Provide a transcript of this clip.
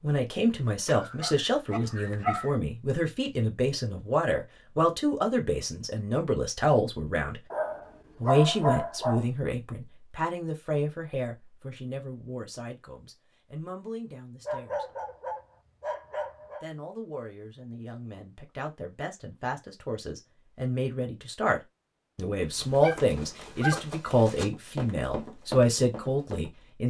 When I came to myself, Mrs. Shelfer was kneeling before me, with her feet in a basin of water, while 2 other basins and numberless towels were round. Away she went, smoothing her apron, patting the fray of her hair, for she never wore side combs, and mumbling down the stairs. Then all the warriors and the young men picked out their best and fastest horses, and made ready to start. In the way of small things, it is to be called a female, so I said coldly,